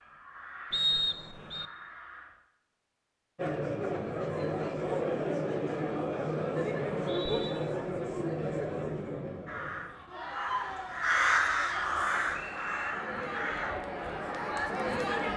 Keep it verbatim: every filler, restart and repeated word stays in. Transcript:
(no speech)